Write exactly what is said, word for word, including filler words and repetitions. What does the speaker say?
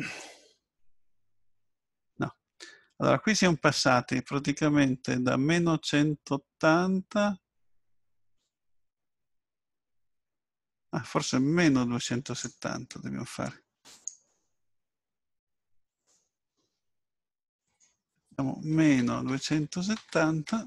no. Allora, qui siamo passati praticamente da meno centottanta ah, forse meno duecentosettanta dobbiamo fare. Meno duecentosettanta